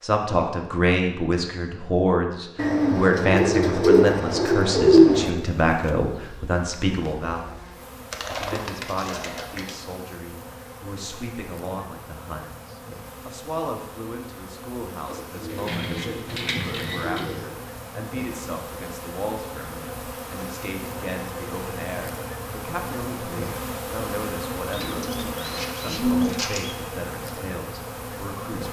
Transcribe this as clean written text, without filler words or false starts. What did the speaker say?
Some talked of grey, bewhiskered hordes who were advancing with relentless curses and chewing tobacco with unspeakable valor. Tremendous bodies of fierce soldiery who were sweeping along like the Huns. A swallow flew into the schoolhouse at this moment as if it were after her, and beat itself against the walls for a minute, and escaped again to the open air. But Captain O'Leary, no notice whatever of such old fate and veterans' tales, for recruits